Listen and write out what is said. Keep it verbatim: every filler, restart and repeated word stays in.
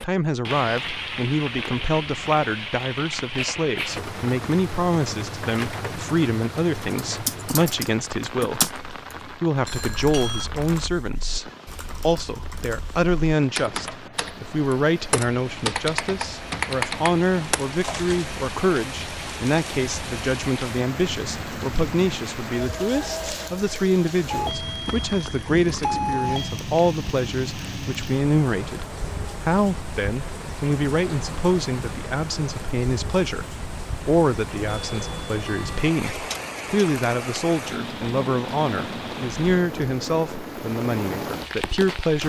time has arrived when he will be compelled to flatter divers of his slaves, and make many promises to them of freedom and other things, much against his will. He will have to cajole his own servants. Also, they are utterly unjust. If we were right in our notion of justice, or of honor, or victory, or courage, in that case the judgment of the ambitious or pugnacious would be the truest. Of the three individuals, which has the greatest experience of all the pleasures which we enumerated? How, then, can we be right in supposing that the absence of pain is pleasure, or that the absence of pleasure is pain? Clearly that of the soldier and lover of honor is nearer to himself than the moneymaker, that pure pleasure